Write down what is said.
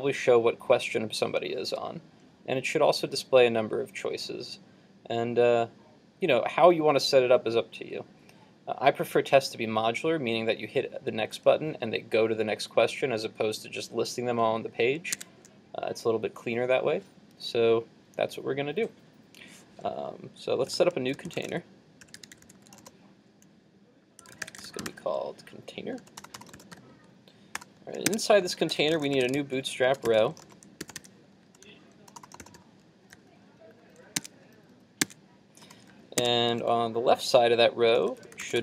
will show what question somebody is on, and it should also display a number of choices. And you know, how you want to set it up is up to you. I prefer tests to be modular, meaning that you hit the next button and they go to the next question as opposed to just listing them all on the page. It's a little bit cleaner that way. So that's what we're going to do. So let's set up a new container. It's going to be called container. All right, inside this container we need a new bootstrap row. And on the left side of that row should